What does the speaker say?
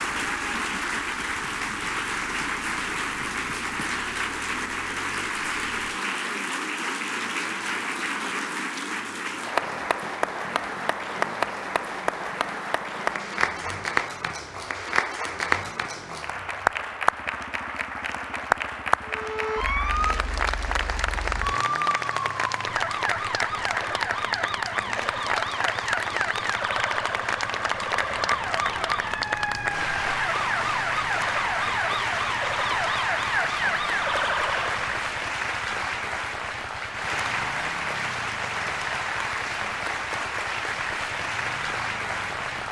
(no speech)